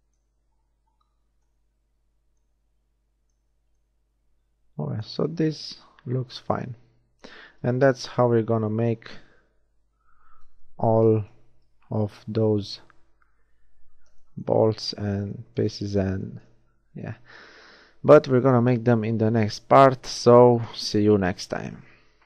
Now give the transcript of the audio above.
Alright, so this looks fine, and that's how we're gonna make all of those bolts and pieces, and yeah, but we're gonna make them in the next part, so see you next time.